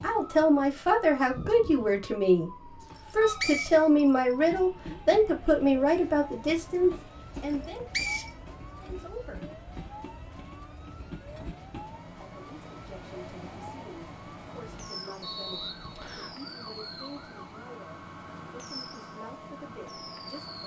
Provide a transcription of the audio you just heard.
I'll tell my father how good you were to me. First to tell me my riddle, then to put me right about the distance, and then things over. Called the least objection to the proceeding. Of course, he could not have done it, but people would have came to admire. Opened his mouth with a bit, just